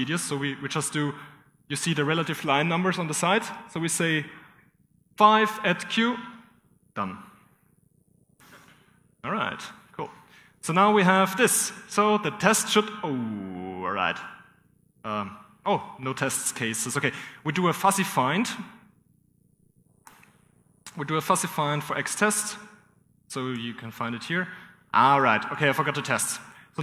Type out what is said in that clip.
radius. So we just do, you see the relative line numbers on the side. So we say 5 at Q, done. All right, cool. So now we have this. So the test should, oh, all right. Oh, no test cases. Okay, we do a fuzzy find. We do a fuzzy find for X test. So you can find it here. All right, okay, I forgot to test.